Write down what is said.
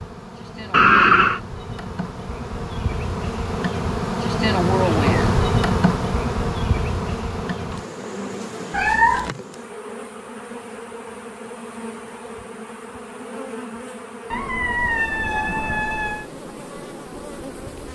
Just in a whirlwind.